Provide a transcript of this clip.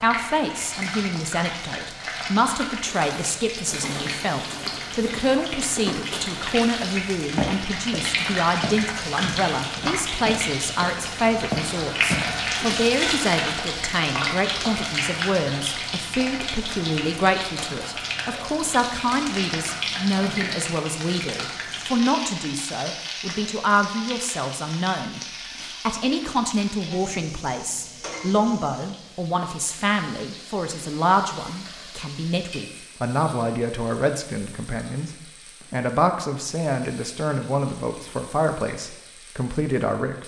Our face, on hearing this anecdote, must have betrayed the scepticism we felt, for the Colonel proceeded to a corner of the room and produced the identical umbrella. These places are its favourite resorts, for there it is able to obtain great quantities of worms, a food peculiarly grateful to it. Of course, our kind readers know him as well as we do, for not to do so would be to argue yourselves unknown. At any continental watering place, Longbow, or one of his family, for it is a large one, can be met with. A novel idea to our red-skinned companions, and a box of sand in the stern of one of the boats for a fireplace completed our rig.